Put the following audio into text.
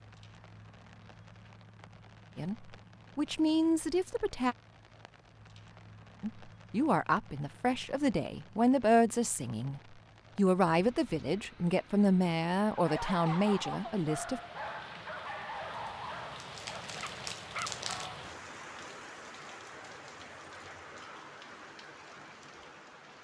Which means that if the battalion, you are up in the fresh of the day when the birds are singing. You arrive at the village and get from the mayor or the town major a list of